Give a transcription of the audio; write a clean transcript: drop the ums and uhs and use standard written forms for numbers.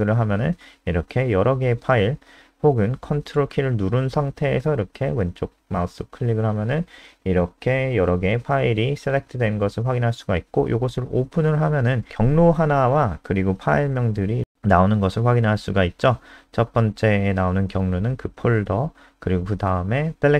를 하면은 이렇게 여러 개의 파일 혹은 컨트롤 키를 누른 상태에서 이렇게 왼쪽 마우스 클릭을 하면은 이렇게 여러 개의 파일이 셀렉트 된 것을 확인할 수가 있고, 이것을 오픈을 하면은 경로 하나와 그리고 파일명들이 나오는 것을 확인할 수가 있죠. 첫 번째에 나오는 경로는 그 폴더, 그리고 그 다음에 셀렉트